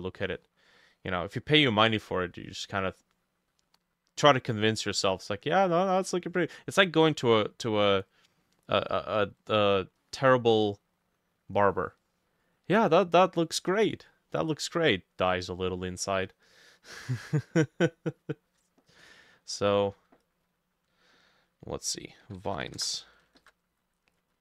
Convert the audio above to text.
look at it. You know, if you pay you money for it, you just kind of try to convince yourself. It's like, yeah, no, it's looking pretty. It's like going to a terrible barber. Yeah, that looks great. That looks great. Dies a little inside. So, let's see. Vines.